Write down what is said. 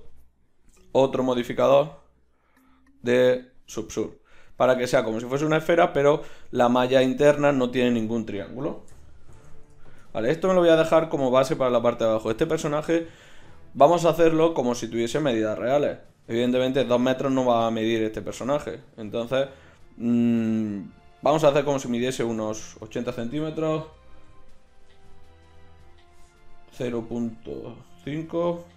otro modificador de subsur, para que sea como si fuese una esfera, pero la malla interna no tiene ningún triángulo. Vale, esto me lo voy a dejar como base para la parte de abajo. Este personaje vamos a hacerlo como si tuviese medidas reales. Evidentemente 2 metros no va a medir este personaje, entonces vamos a hacer como si midiese unos 80 centímetros, 0.5,